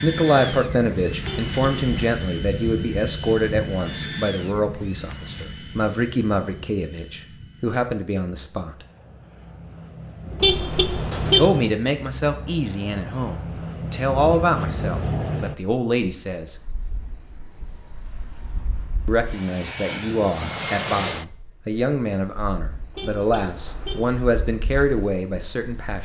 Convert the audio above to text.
Nikolai Parthenovich informed him gently that he would be escorted at once by the rural police officer, Mavriki Mavrikeyevich, who happened to be on the spot. He told me to make myself easy and at home, and tell all about myself, but the old lady says, recognize that you are, at bottom, a young man of honor, but alas, one who has been carried away by certain passions